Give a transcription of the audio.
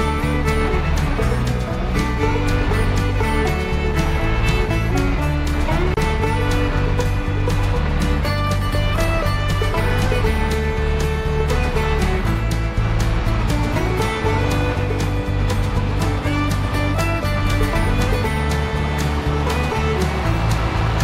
(no speech)